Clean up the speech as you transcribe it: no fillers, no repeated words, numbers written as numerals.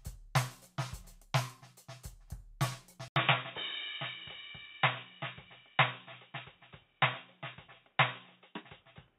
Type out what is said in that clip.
(no speech)